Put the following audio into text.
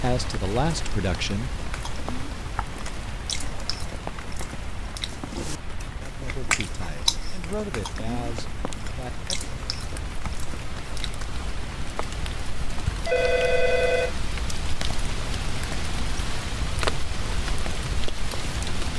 As to the last production, and wrote of it as that.